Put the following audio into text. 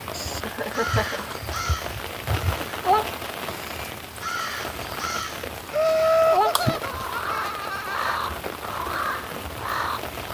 (no speech)